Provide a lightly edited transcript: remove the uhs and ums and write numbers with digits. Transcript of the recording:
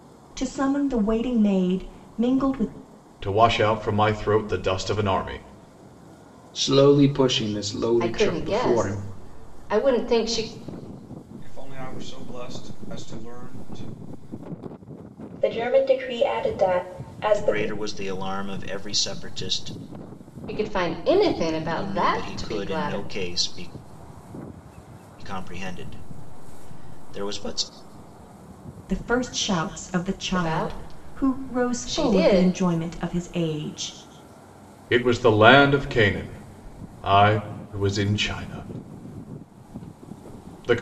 To summon the waiting maid, mingled with... To wash out from my throat the dust of an army. Slowly pushing this loaded truck before him. I wouldn't think she... If only I were so blessed as to learn to... The German decree added that, as the... Greater was the alarm of every separatist. You could find anything about that he could in no case be comprehended. There was but... The first shouts of the child, who rose full of the enjoyment of his age. It was the land of Canaan. I was in China.